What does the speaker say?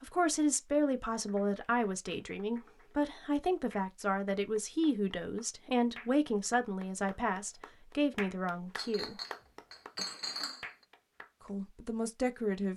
Of course, it is barely possible that I was daydreaming, but I think the facts are that it was he who dozed, and, waking suddenly as I passed, gave me the wrong cue. Cool. But the most decorative